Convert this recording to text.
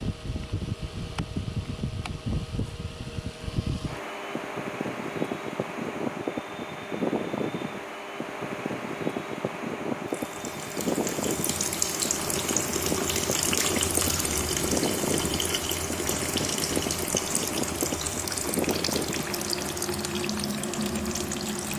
(no speech)